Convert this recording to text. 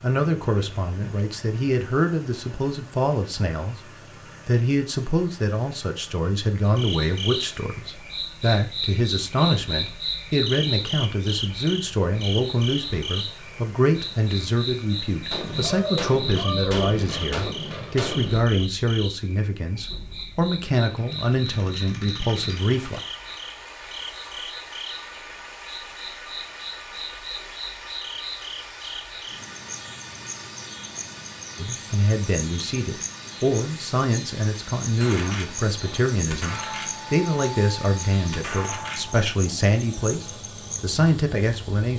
Another correspondent writes that he had heard of the supposed fall of snails, that he had supposed that all such stories had gone the way of witch stories, that, to his astonishment, he had read an account of this absurd story in a local newspaper of great and deserved repute. The psychotropism that arises here, disregarding serial significance, or mechanical, unintelligent, repulsive reflex, and had been receded, or science and its continuity with Presbyterianism, data like this are damned at birth. Especially Sandy Place, the scientific explanation